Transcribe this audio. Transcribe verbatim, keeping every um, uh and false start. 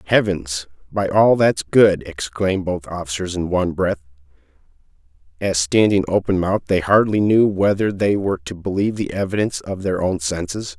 "Heavens! By all that's good!" exclaimed both officers in one breath, as, standing open-mouthed, they hardly knew whether they were to believe the evidence of their own senses,